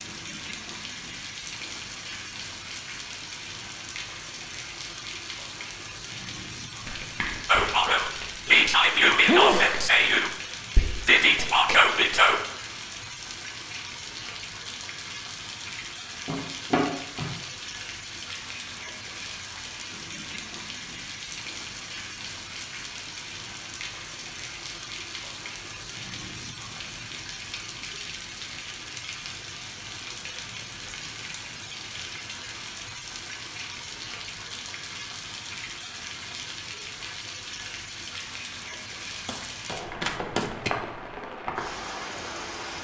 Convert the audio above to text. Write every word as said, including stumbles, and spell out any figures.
O Morrow. E type U in offense A U. Delete Marco Vito.